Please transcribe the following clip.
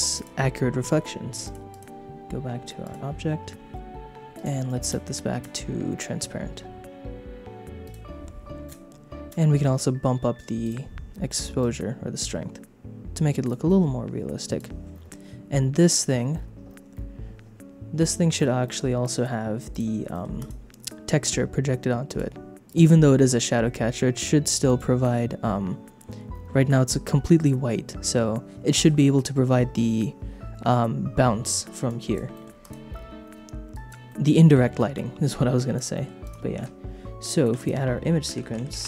accurate reflections. Go back to our object, and let's set this back to transparent. And we can also bump up the exposure, or the strength, to make it look a little more realistic. And this thing should actually also have the texture projected onto it. Even though it is a shadow catcher, it should still provide, right now it's completely white, so it should be able to provide the bounce from here. The indirect lighting is what I was gonna say, but yeah. So if we add our image sequence,